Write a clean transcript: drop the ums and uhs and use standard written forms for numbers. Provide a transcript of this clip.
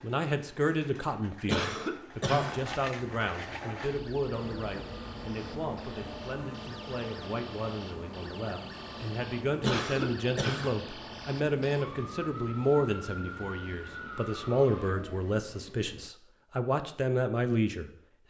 When I had skirted a cotton field, the crop just out of the ground, and a bit of wood on the right, and a clump with a splendid display of white water lilies on the left, and had begun to ascend the gentle slope, I met a man of considerably more than 74 years. But the smaller birds were less suspicious. I watched them at my leisure.